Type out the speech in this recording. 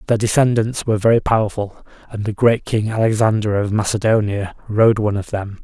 Their descendants were very powerful, and the great King Alexander of Macedonia rode one of them.